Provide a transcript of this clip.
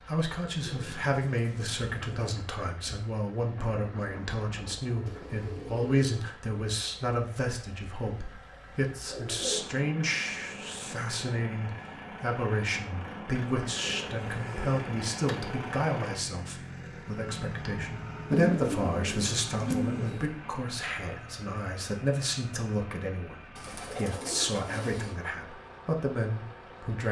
I was conscious of having made the circuit 2,000 times, and while one part of my intelligence knew in all reason there was not a vestige of hope, it's a strange, fascinating aberration bewitched and compelled me still to beguile myself with expectation. Madame Defarge was a stout woman with big coarse hands and eyes that never seemed to look at anyone, yet saw everything that happened. But the men who drank